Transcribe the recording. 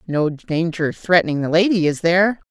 No danger threatening the lady, is there?